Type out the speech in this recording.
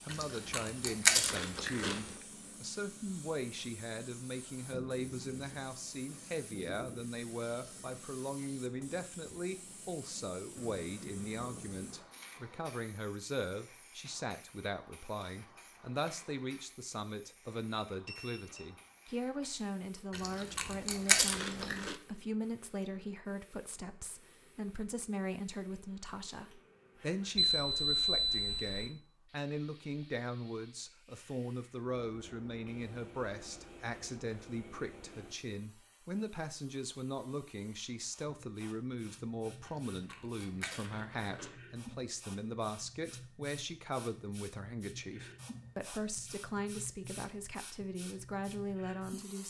Her mother chimed in to the same tune. A certain way she had of making her labours in the house seem heavier than they were by prolonging them indefinitely also weighed in the argument. Recovering her reserve, she sat without replying, and thus they reached the summit of another declivity. Pierre was shown into the large, brightly lit dining room. A few minutes later he heard footsteps, and Princess Mary entered with Natasha. Then she fell to reflecting again, and in looking downwards, a thorn of the rose remaining in her breast accidentally pricked her chin. When the passengers were not looking, she stealthily removed the more prominent blooms from her hat and placed them in the basket, where she covered them with her handkerchief. At first declined to speak about his captivity, was gradually led on to do